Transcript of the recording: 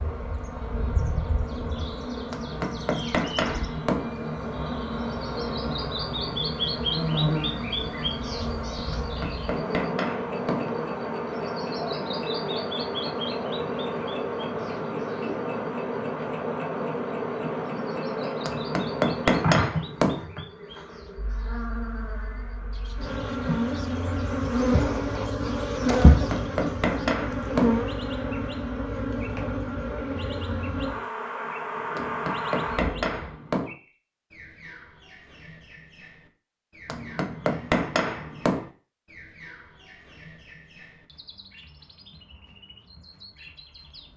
(no speech)